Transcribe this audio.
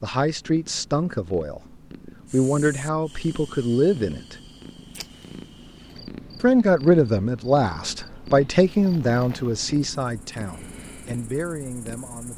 The high street stunk of oil. We wondered how people could live in it. Friend got rid of them at last by taking them down to a seaside town and burying them on the